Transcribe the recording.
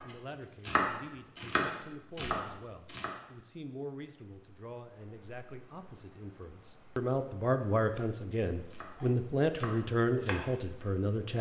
In the latter case, indeed, perhaps in the former as well, it would seem more reasonable to draw an exactly opposite inference. Surmount the barbed wire fence again when the planter returned and halted for another chat.